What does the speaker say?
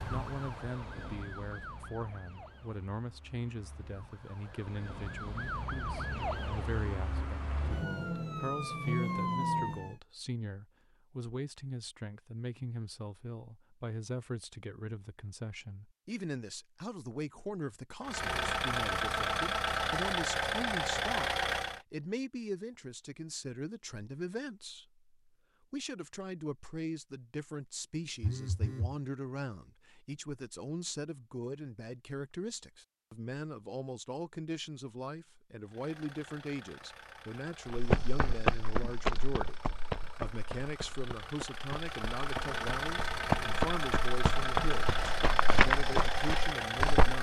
not one of them would be aware beforehand what enormous changes the death of any given individual may produce in the very aspect of the world. Charles feared that Mr. Gould, Sr., was wasting his strength and making himself ill by his efforts to get rid of the concession. Even in this out-of-the-way corner of the cosmos, we might have reflected, and on this tiny star, it may be of interest to consider the trend of events. We should have tried to appraise the different species as they wandered around, each with its own set of good and bad characteristics. Of men of almost all conditions of life and of widely different ages, though naturally with young men in a large majority. Of mechanics from the Housatonic and Naugatuck valleys, and farmers' boys from the hills, of men of education and men of knowledge.